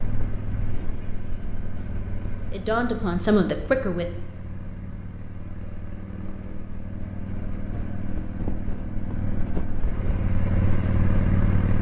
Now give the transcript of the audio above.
It dawned upon some of the quicker wit.